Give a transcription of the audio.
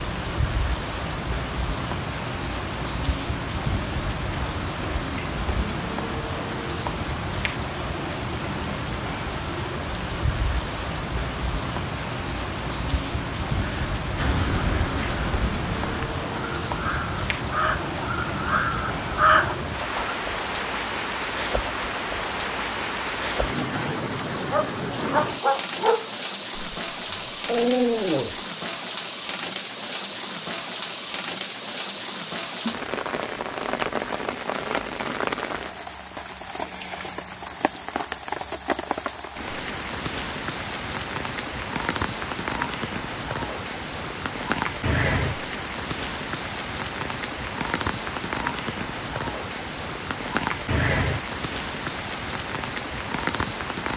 (no speech)